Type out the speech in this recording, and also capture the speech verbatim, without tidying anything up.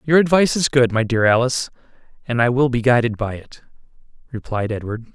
"Your advice is good, my dear Alice, and I will be guided by it," replied Edward.